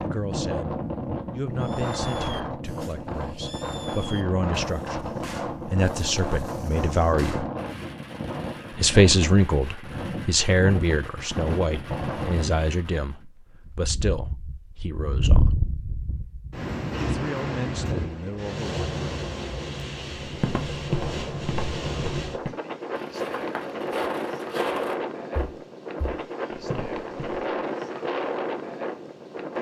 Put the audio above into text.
The girl said, "You have not been sent here to collect grapes, but for your own destruction, and that the serpent may devour you." His face is wrinkled, his hair and beard are snow white, and his eyes are dim, but still he rows on. The three old men stood in the middle of the water.